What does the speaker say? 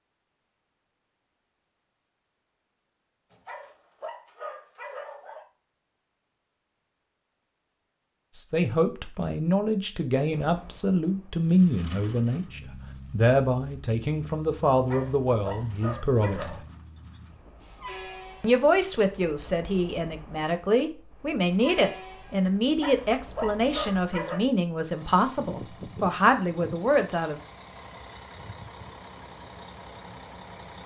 They hoped by knowledge to gain absolute dominion over nature, thereby taking from the Father of the world his prerogative. "Your voice with you," said he enigmatically. "We may need it." An immediate explanation of his meaning was impossible, for hardly were the words out of